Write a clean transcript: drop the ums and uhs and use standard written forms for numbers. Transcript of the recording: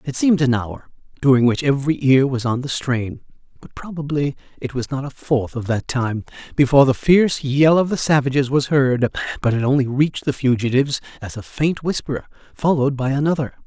It seemed an hour, during which every ear was on the strain, but probably it was not a fourth of that time before the fierce yell of the savages was heard, but it only reached the fugitives as a faint whisper, followed by another.